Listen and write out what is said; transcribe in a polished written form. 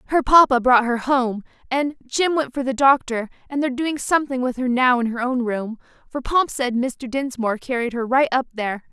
Her papa brought her home, and Jim went for the doctor, and they're doing something with her now in her own room, for Pomp said Mr. Dinsmore carried her right up there.